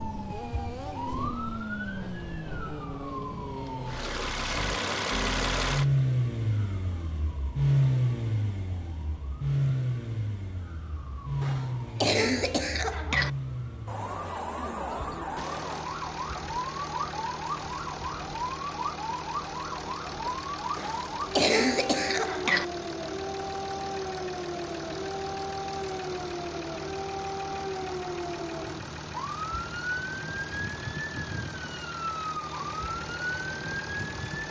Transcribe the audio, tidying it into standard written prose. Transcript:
(no speech)